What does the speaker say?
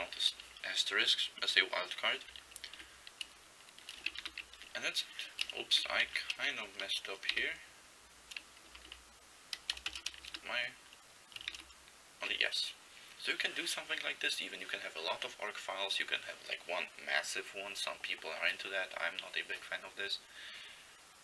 Asterisks as a wildcard. And that's it. Oops, I kind of messed up here. Yes. So you can do something like this even. You can have a lot of org files, you can have like one massive one. Some people are into that, I'm not a big fan of this.